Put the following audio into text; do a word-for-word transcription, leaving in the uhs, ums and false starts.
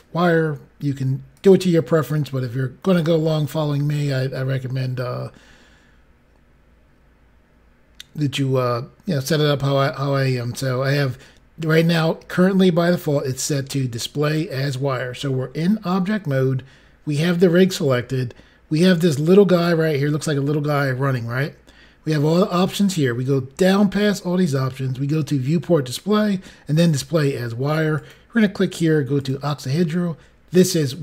wire. You can do it to your preference, but if you're going to go long following me, I, I recommend uh, that you uh, you know, set it up how I, how I am. So I have, right now, currently by default, it's set to display as wire. So we're in object mode. We have the rig selected. We have this little guy right here. Looks like a little guy running, right? We have all the options here. We go down past all these options. We go to viewport display and then display as wire. We're going to click here, go to octahedral. This is